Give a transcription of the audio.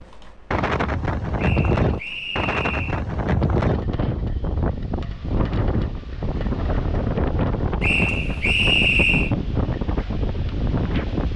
(no speech)